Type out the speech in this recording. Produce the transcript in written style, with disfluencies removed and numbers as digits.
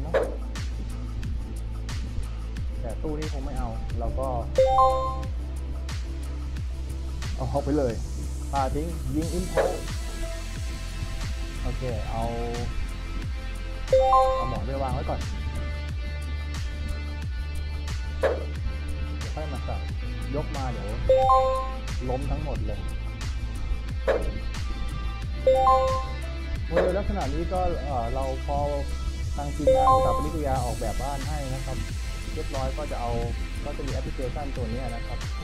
แต่ตู้นี้คงไม่เอาเราก็เอาเข้าไปเลยปาทิ้งยิงอินโพโอเคเอาหมอนไปวางไว้ก่อนค่อยมาใส่ยกมาเดี๋ยวล้มทั้งหมดเลยโมเดลลักษณะนี้ก็เราพอทางทีมงานสถาปนิกวิทยาออกแบบบ้านให้นะครับเรียบร้อยก็จะมีแอปพลิเคชันตัวนี้นะครับ